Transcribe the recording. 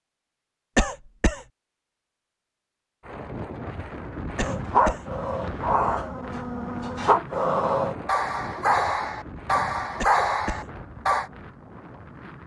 (no speech)